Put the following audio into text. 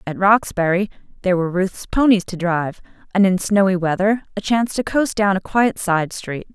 At Roxbury, there were Ruth's ponies to drive, and in snowy weather, a chance to coast down a quiet side street.